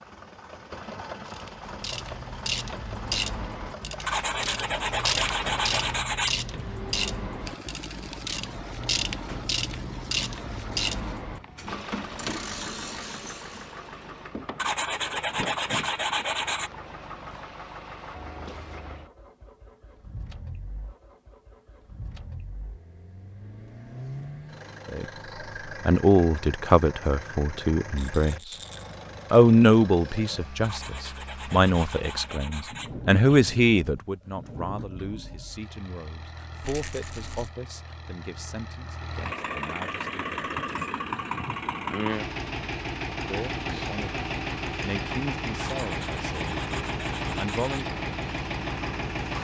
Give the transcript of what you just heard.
And all did covet her for to embrace. "O noble piece of justice," mine author exclaims, "and who is he that would not rather lose his seat in Rhodes, forfeit his office, than give sentence against the majesty of nay, kings themselves, I say, and volunteer